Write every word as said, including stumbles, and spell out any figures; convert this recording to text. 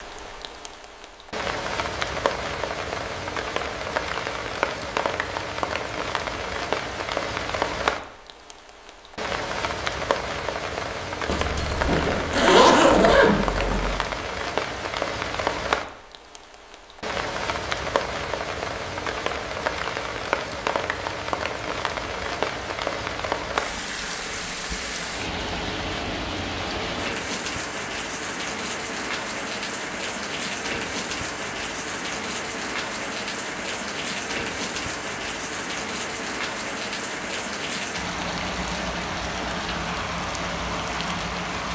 (no speech)